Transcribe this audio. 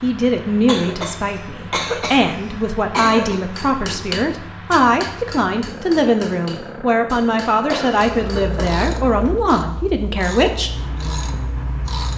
He did it merely to spite me, and, with what I deem a proper spirit, I declined to live in the room, whereupon my father said I could live there or on the lawn, he didn't care which.